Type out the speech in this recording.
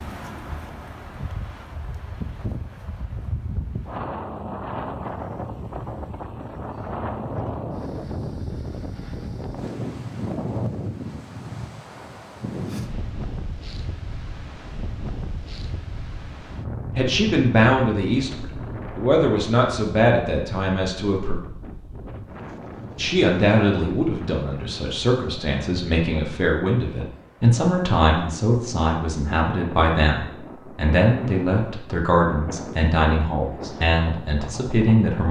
Had she been bound to the eastward, the weather was not so bad at that time as to have she undoubtedly would have done under such circumstances, making a fair wind of it. In summer time the south side was inhabited by them, and then they left their gardens and dining halls, and, anticipating that her